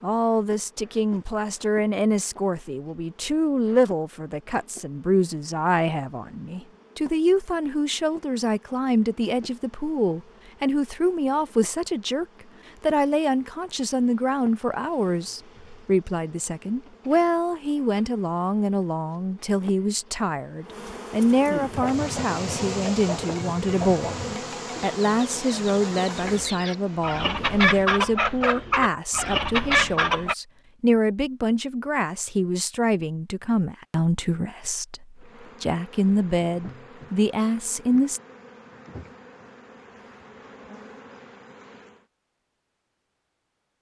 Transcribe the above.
All this sticking plaster in Enniscorthy will be too little for the cuts and bruises I have on me." "To the youth on whose shoulders I climbed at the edge of the pool, and who threw me off with such a jerk that I lay unconscious on the ground for hours," replied the second. "Well, he went along and along till he was tired, and ne'er a farmer's house he went into wanted a board. At last his road led by the side of a bog, and there was a poor ass up to his shoulders, near a big bunch of grass he was striving to come at. Down to rest, Jack in the bed, the ass in the